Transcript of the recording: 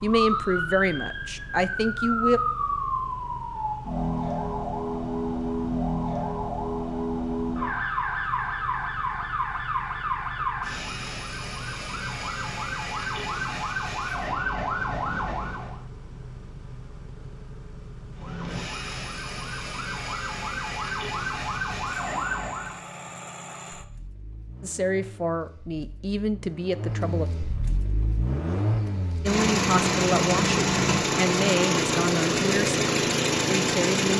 You may improve very much. I think you will... necessary for me even to be at the trouble of Hospital at Washington, and May has gone on to nursing. We carried me